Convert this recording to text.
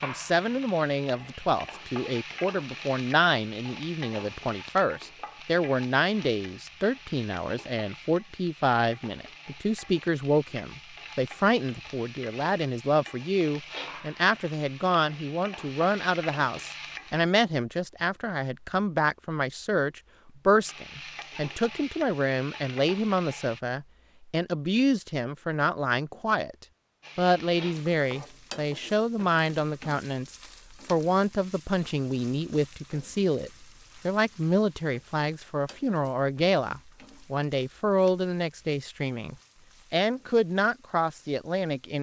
from 7 in the morning of the 12th to a quarter before 9 in the evening of the 21st, there were 9 days, 13 hours, and 45 minutes. The two speakers woke him. They frightened the poor dear lad in his love for you, and after they had gone, he wanted to run out of the house. And I met him just after I had come back from my search, bursting, and took him to my room and laid him on the sofa, and abused him for not lying quiet. But ladies vary. They show the mind on the countenance, for want of the punching we meet with to conceal it. They're like military flags for a funeral or a gala, one day furled and the next day streaming, and could not cross the Atlantic in